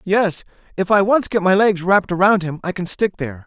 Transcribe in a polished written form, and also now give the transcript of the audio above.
Yes, if I once get my legs wrapped around him, I can stick there.